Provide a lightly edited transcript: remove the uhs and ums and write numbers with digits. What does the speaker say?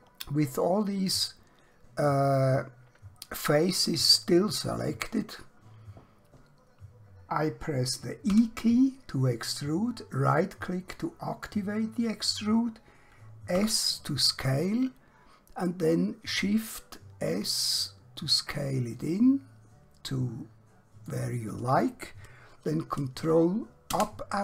with all these faces still selected, I press the E key to extrude, right click to activate the extrude, S to scale, and then Shift S to scale it in to where you like, then Control up